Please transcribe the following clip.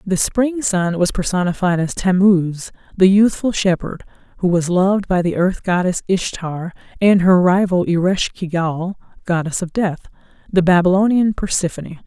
The spring sun was personified as Tammuz, the youthful shepherd, who was loved by the earth goddess Ishtar and her rival Ereshkigal, goddess of death, the Babylonian Persephone.